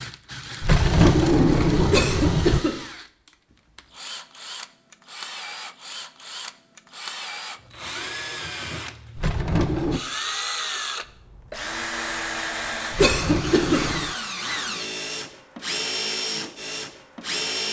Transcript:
(no speech)